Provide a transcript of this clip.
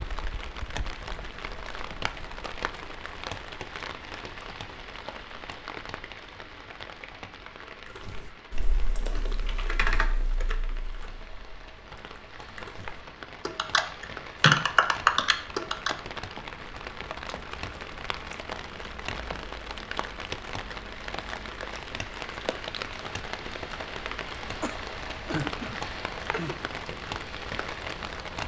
(no speech)